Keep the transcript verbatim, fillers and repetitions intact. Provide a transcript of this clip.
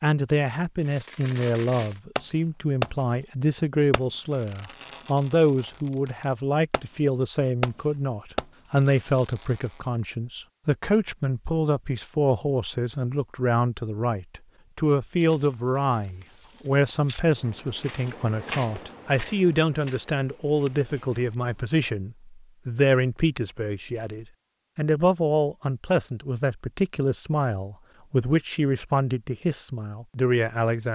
and their happiness in their love seemed to imply a disagreeable slur on those who would have liked to feel the same and could not, and they felt a prick of conscience. The coachman pulled up his four horses and looked round to the right, to a field of rye, where some peasants were sitting on a cart. "I see you don't understand all the difficulty of my position there in Petersburg," she added. And above all unpleasant was that particular smile with which she responded to his smile, Darya Alexandrovna.